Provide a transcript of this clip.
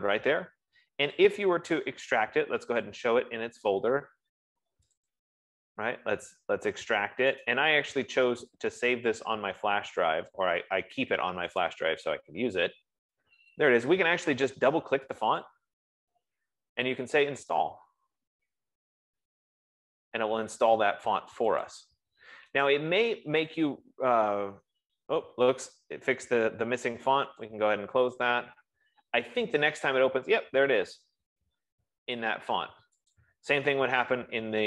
right there. And if you were to extract it, let's go ahead and show it in its folder. Right, let's extract it. And I actually chose to save this on my flash drive, or I keep it on my flash drive so I can use it. There it is. We can actually just double click the font and you can say install. And it will install that font for us. Now it may make you, it fixed the missing font. We can go ahead and close that. I think the next time it opens, yep, there it is in that font. Same thing would happen in the